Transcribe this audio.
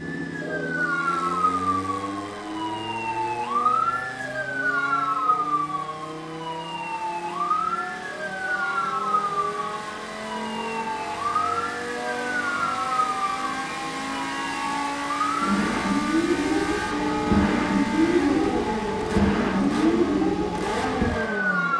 (no speech)